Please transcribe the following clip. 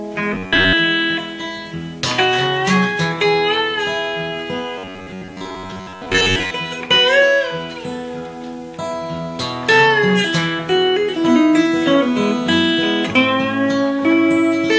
(no speech)